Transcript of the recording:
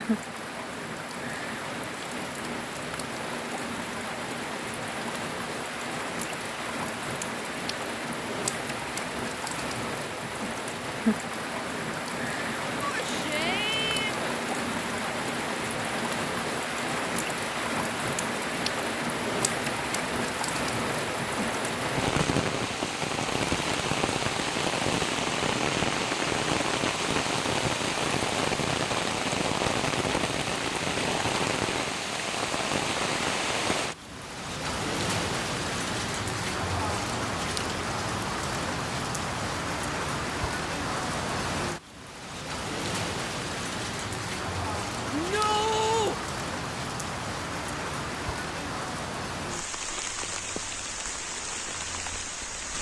(no speech)